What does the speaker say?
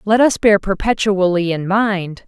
Let us bear perpetually in mind